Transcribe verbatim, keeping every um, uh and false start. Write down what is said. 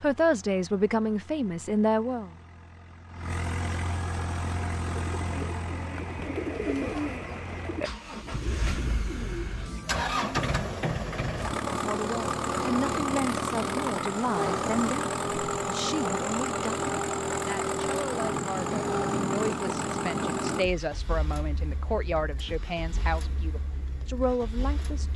Her Thursdays were becoming famous in their world. And nothing lends itself more to lies than death. She would die. That cello-like cargo with noiseless suspension stays us for a moment in the courtyard of Chopin's House Beautiful. It's a row of lifeless